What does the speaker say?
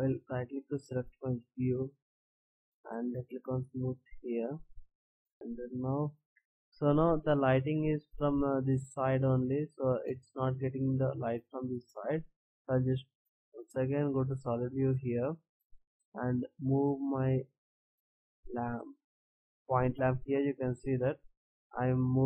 Well, right click to select my view and click on smooth here, and then now the lighting is from this side only, so it's not getting the light from this side. So I just once again go to solid view here and move my point lamp here. You can see that I am moving